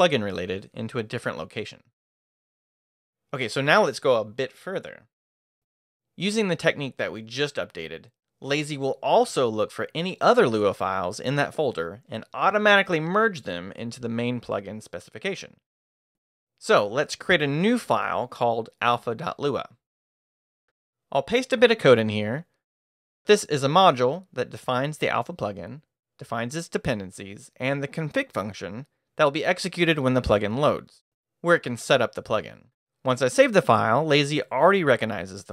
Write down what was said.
plugin related into a different location. Okay, so now let's go a bit further. Using the technique that we just updated, Lazy will also look for any other Lua files in that folder and automatically merge them into the main plugin specification. So let's create a new file called alpha.lua. I'll paste a bit of code in here. This is a module that defines the alpha plugin, defines its dependencies, and the config function that will be executed when the plugin loads, where it can set up the plugin. Once I save the file, Lazy already recognizes the